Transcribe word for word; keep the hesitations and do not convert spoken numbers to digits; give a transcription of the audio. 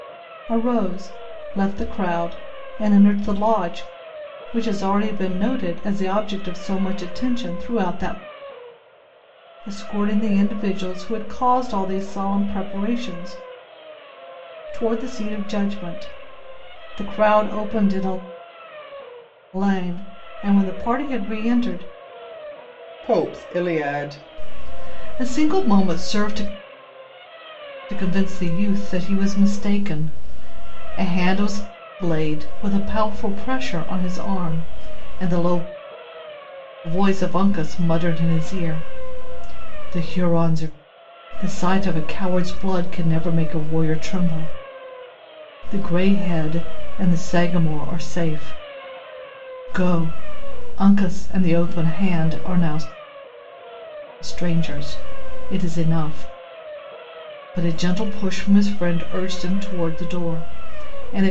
arose, left the crowd, and entered the lodge, which has already been noted as the object of so much attention throughout that, escorting the individuals who had caused all these solemn preparations toward the seat of judgment. The crowd opened in a lane, and when the party had re-entered Pope's Iliad, a single moment served to, to convince the youth that he was mistaken. A hand was laid with a powerful pressure on his arm, and the low voice of Uncas muttered in his ear, "The Hurons are... The sight of a coward's blood can never make a warrior tremble. The Gray Head and the Sagamore are safe. Go. Uncas and the Oathman Hand are now strangers. It is enough." But a gentle push from his friend urged him toward the door.